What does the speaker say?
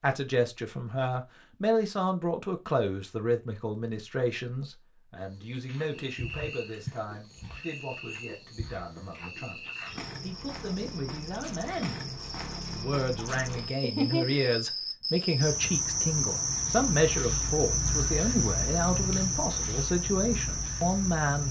At a gesture from her, Melisande brought to a close the rhythmical ministrations, and, using no tissue paper this time, did what was yet to be done among the trunks. "He put them in with his own hands." The words rang again in her ears, making her cheeks tingle. Some measure of force was the only way out of an impossible situation. One man